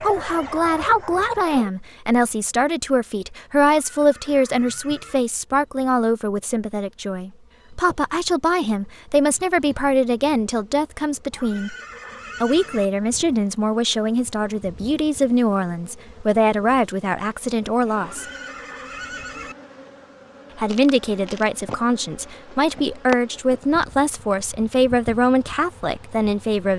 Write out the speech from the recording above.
Oh, how glad I am!" And Elsie started to her feet, her eyes full of tears and her sweet face sparkling all over with sympathetic joy. "Papa, I shall buy him. They must never be parted again till death comes between." A week later, Mr. Dinsmore was showing his daughter the beauties of New Orleans, where they had arrived without accident or loss, had vindicated the rights of conscience, might be urged with not less force in favor of the Roman Catholic than in favor of